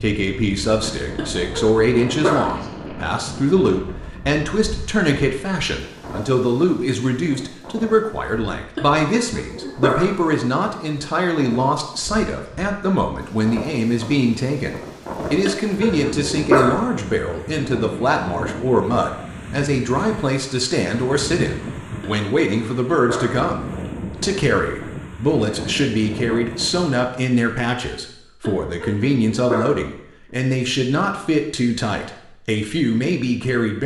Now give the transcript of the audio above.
Take a piece of stick 6 or 8 inches long, pass through the loop, and twist tourniquet fashion until the loop is reduced to the required length. By this means, the paper is not entirely lost sight of at the moment when the aim is being taken. It is convenient to sink a large barrel into the flat marsh or mud as a dry place to stand or sit in when waiting for the birds to come. To carry, bullets should be carried sewn up in their patches for the convenience of loading, and they should not fit too tight. A few may be carried